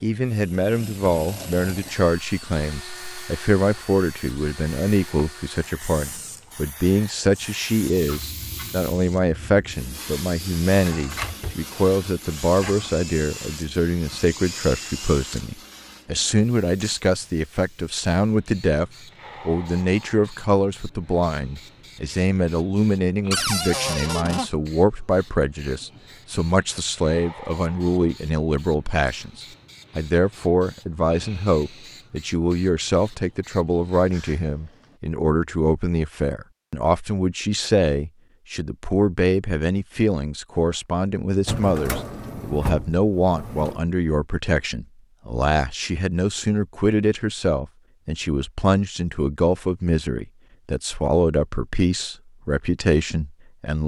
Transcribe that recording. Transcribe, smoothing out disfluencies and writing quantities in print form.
Even had Madame Duval learned of the charge she claimed, I fear my fortitude would have been unequal to such a part. But being such as she is, not only my affection, but my humanity recoils at the barbarous idea of deserting the sacred trust reposed in me. As soon would I discuss the effect of sound with the deaf, or the nature of colors with the blind, as aim at illuminating with conviction a mind so warped by prejudice, so much the slave of unruly and illiberal passions. I therefore advise and hope that you will yourself take the trouble of writing to him in order to open the affair. And often would she say, should the poor babe have any feelings correspondent with its mother's, it will have no want while under your protection. Alas, she had no sooner quitted it herself than she was plunged into a gulf of misery that swallowed up her peace, reputation, and